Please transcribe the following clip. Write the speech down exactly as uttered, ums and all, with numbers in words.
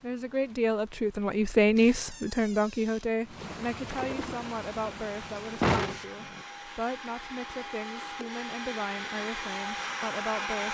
There's a great deal of truth in what you say, niece, returned Don Quixote, and I could tell you somewhat about birth that would astonish you. But, not to mix up things, human and divine, I refrain, not about birth,